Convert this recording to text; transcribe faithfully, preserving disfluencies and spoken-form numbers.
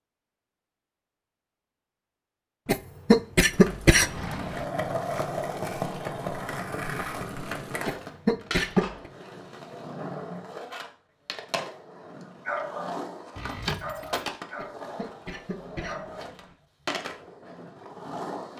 (no speech)